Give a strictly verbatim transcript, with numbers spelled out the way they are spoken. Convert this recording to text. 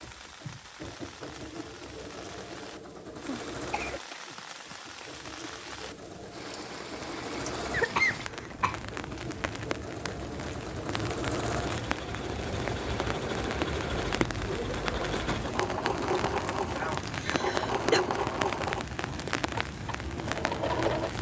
(no speech)